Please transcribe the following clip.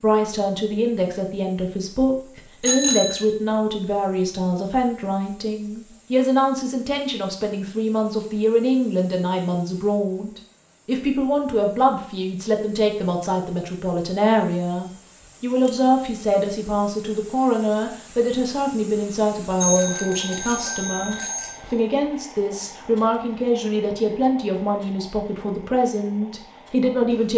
Bryce turned to the index at the end of his book, an index written out in various styles of handwriting. He has announced his intention of spending 3 months of the year in England and 9 months abroad. If people want to have blood feuds, let them take them outside the metropolitan area. You will observe, he said, as he passed it to the coroner, that it has certainly been inserted by our unfortunate customer. Nothing against this, remarking casually that he had plenty of money in his pocket for the present. He did not even take